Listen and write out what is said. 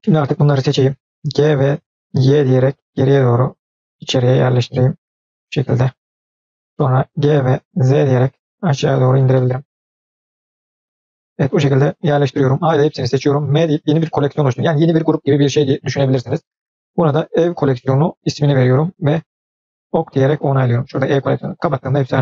Şimdi artık bunları seçeyim. G ve Y diyerek geriye doğru içeriye yerleştireyim. Bu şekilde. Sonra G ve Z diyerek aşağıya doğru indirebilirim. Evet, bu şekilde yerleştiriyorum. Aile hepsini seçiyorum. M deyip yeni bir koleksiyon oluşturuyorum. Yani yeni bir grup gibi bir şey düşünebilirsiniz. Buna da ev koleksiyonu ismini veriyorum ve OK diyerek onaylıyorum. Şurada ev koleksiyonu kapattığımda hepsi